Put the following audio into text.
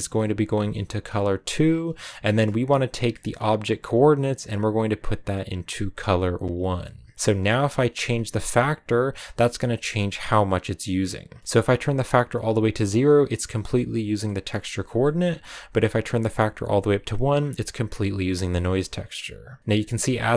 is going to be going into color 2, and then we want to take the object coordinates and we're going to put that into color 1. So now if I change the factor, that's going to change how much it's using. So if I turn the factor all the way to 0, it's completely using the texture coordinate, but if I turn the factor all the way up to 1, it's completely using the noise texture. Now you can see as